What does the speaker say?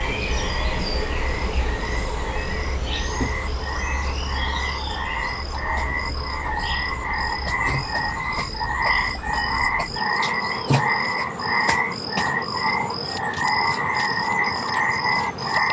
(no speech)